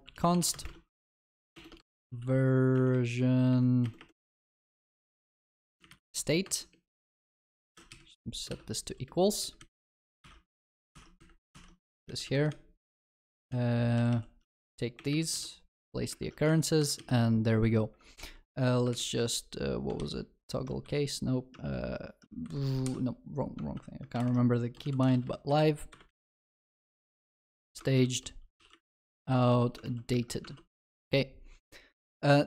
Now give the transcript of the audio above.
const version state. Set this to equals. This here. Take these, place the occurrences, and there we go. Let's just what was it? Toggle case? Nope. No, wrong thing. I can't remember the keybind, but live, staged, outdated. Okay.